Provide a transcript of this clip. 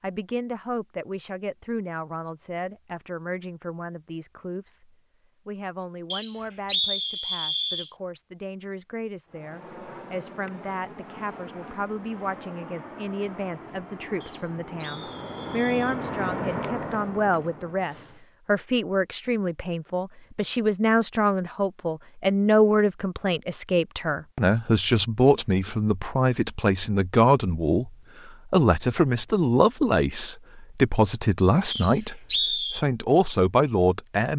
"I begin to hope that we shall get through now," Ronald said, after emerging from one of these kloofs. "We have only one more bad place to pass, but of course the danger is greatest there, as from that the Kaffirs will probably be watching against any advance of the troops from the town." Mary Armstrong had kept on well with the rest. Her feet were extremely painful, but she was now strong and hopeful, and no word of complaint escaped her. "Anna has just brought me from the private place in the garden wall a letter from Mr. Lovelace, deposited last night, signed also by Lord M.